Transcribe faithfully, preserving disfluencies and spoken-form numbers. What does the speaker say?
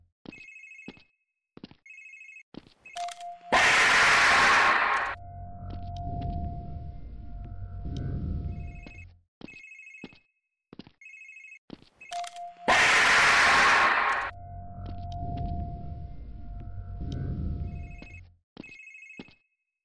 (no speech)